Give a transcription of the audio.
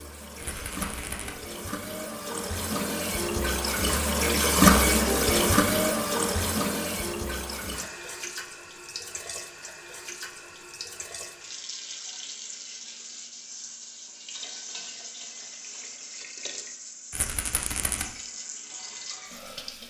(no speech)